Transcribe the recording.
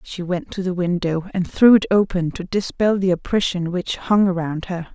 She went to the window and threw it open to dispel the oppression which hung around her.